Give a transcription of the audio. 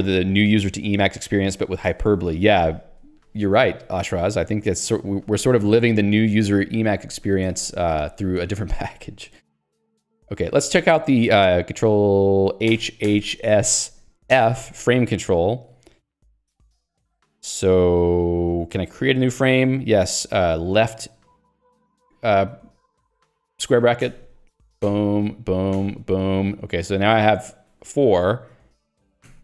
the new user to Emacs experience, but with Hyperbole. Yeah, you're right, Ashraz. I think that's we're sort of living the new user Emacs experience through a different package. Okay, let's check out the Control HHSF frame control. So can I create a new frame? Yes, left square bracket. Boom, boom, boom. Okay, so now I have 4.